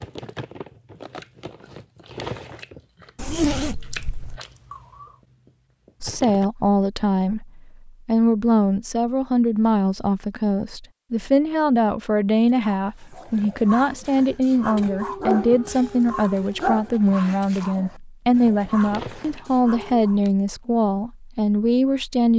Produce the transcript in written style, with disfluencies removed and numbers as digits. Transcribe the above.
sail all the time, and were blown several hundred miles off the coast. The Finn held out for a day and a half, when he could not stand it any longer, and did something or other which brought the wind round again, and they let him up. The wind hauled ahead nearing the squall, and we were standing